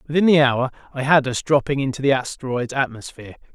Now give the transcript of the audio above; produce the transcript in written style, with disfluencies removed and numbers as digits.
Within the hour, I had us dropping into the asteroid's atmosphere,